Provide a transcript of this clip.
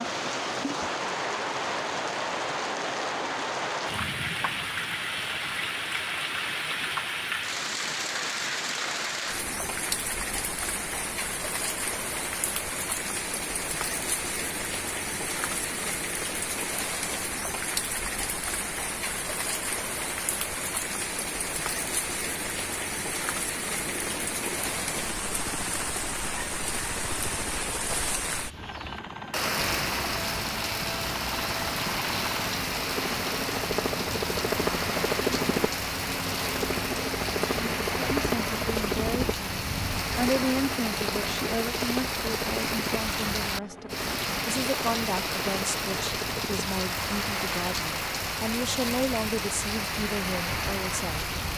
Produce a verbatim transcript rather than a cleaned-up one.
Under the influence of which she overcame her fear and transcended the rest of it. This is the conduct against which it is my duty to guard you, and you shall no longer deceive either him or yourself.